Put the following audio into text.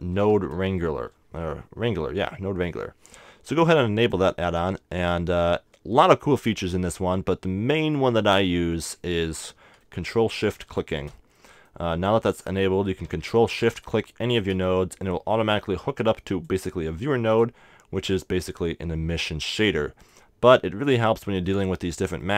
Node Wrangler. Node Wrangler. So go ahead and enable that add-on, and a lot of cool features in this one, but the main one that I use is Control-Shift clicking. Now that that's enabled, you can Control-Shift click any of your nodes, and it will automatically hook it up to basically a viewer node, which is basically an emission shader. But it really helps when you're dealing with these different